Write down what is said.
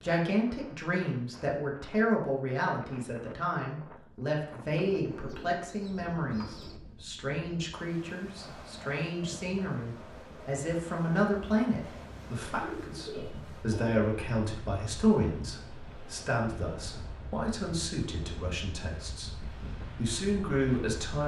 Gigantic dreams that were terrible realities at the time left vague, perplexing memories, strange creatures, strange scenery, as if from another planet. The facts, as they are recounted by historians, stand thus, quite unsuited to Russian tastes, who soon grew as tired